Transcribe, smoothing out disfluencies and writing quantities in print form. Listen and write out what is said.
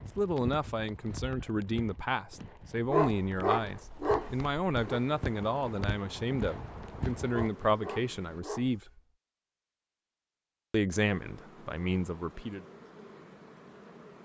It's little enough I am concerned to redeem the past, save only in your eyes. In my own I've done nothing at all that I am ashamed of, considering the provocation I received. Examined by means of repeated